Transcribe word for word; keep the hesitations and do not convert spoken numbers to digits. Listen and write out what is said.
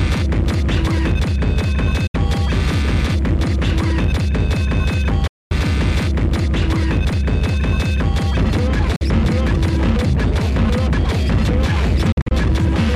(no speech)